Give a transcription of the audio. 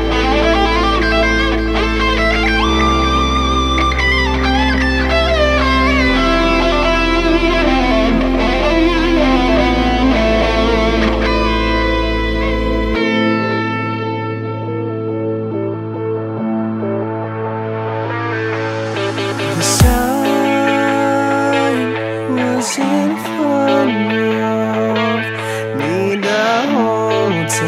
The sign was in front of me the whole time.